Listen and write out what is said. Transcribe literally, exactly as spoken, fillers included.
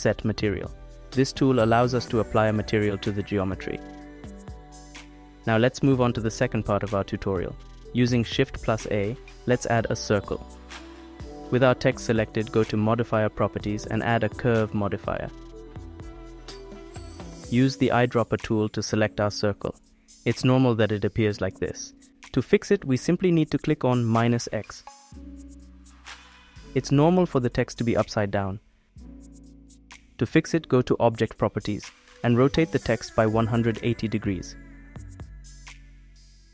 Set Material. This tool allows us to apply a material to the geometry. Now let's move on to the second part of our tutorial. Using Shift plus A, let's add a circle. With our text selected, go to Modifier Properties and add a Curve modifier. Use the eyedropper tool to select our circle. It's normal that it appears like this. To fix it, we simply need to click on minus X. It's normal for the text to be upside down. To fix it, go to Object Properties and rotate the text by one hundred eighty degrees.